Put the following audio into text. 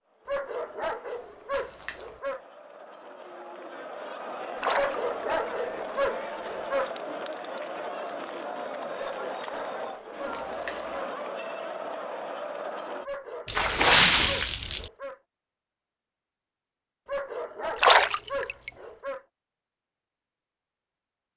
(no speech)